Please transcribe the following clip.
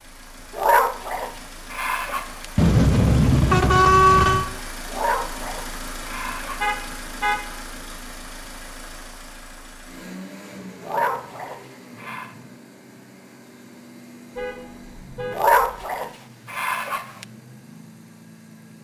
(no speech)